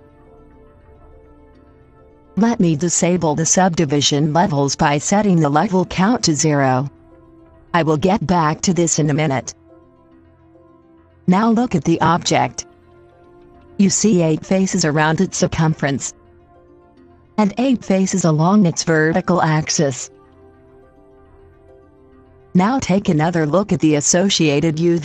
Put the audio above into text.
Let me disable the subdivision levels by setting the level count to 0. I will get back to this in a minute. Now look at the object. You see 8 faces around its circumference, and 8 faces along its vertical axis. Now take another look at the associated UV